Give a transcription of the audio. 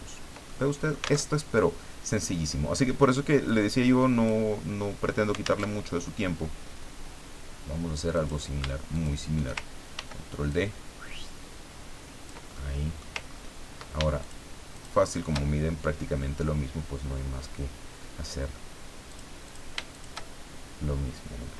¿Ve usted? Esto es pero sencillísimo. Así que por eso que le decía yo, no pretendo quitarle mucho de su tiempo. Vamos a hacer algo similar, muy similar. Control D. Ahí. Ahora, fácil, como miden prácticamente lo mismo, pues no hay más que hacer lo mismo.